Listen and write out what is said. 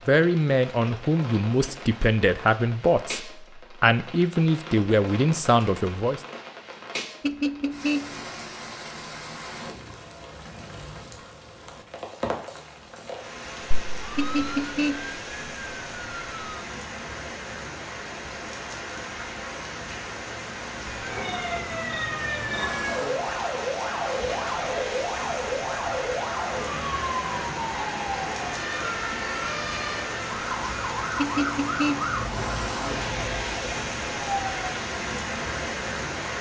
very men on whom you most depended have been bought, and even if they were within sound of your voice,